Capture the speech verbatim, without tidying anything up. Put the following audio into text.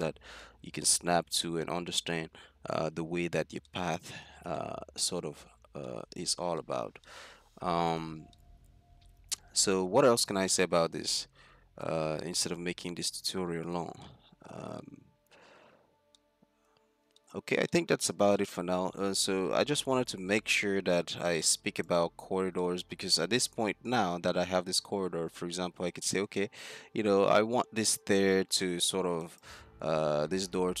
that you can snap to and understand uh, the way that your path uh, sort of uh, is all about. Um, so what else can I say about this uh, instead of making this tutorial long? Um, okay, I think that's about it for now. Uh, so I just wanted to make sure that I speak about corridors, because at this point now that I have this corridor, for example, I could say, okay, you know, I want this there to sort of uh, this door